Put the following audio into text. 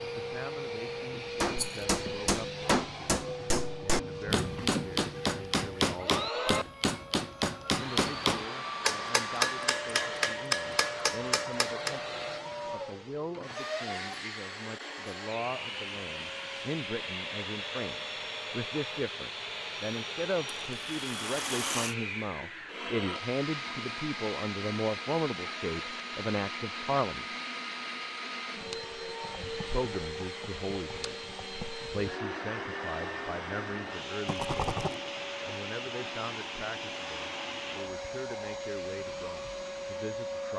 The famine of 1847 broke up in a very few years, nearly all of it. Individuals undoubtedly face it in England than in some other countries, but the will of the king is as much the law of the land in Britain as in France, with this difference, that instead of proceeding directly from his mouth, it is handed to the people under the more formidable shape of an act of Parliament. Pilgrimages to holy places sanctified by memories of early saints, and whenever they found it practicable, they were sure to make their way to Rome to visit the